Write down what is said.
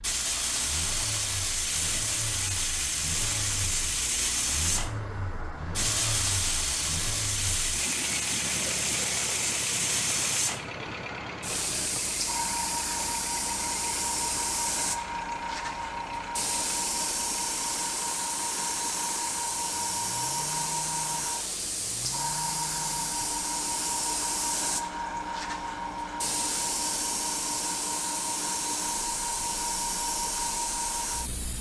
(no speech)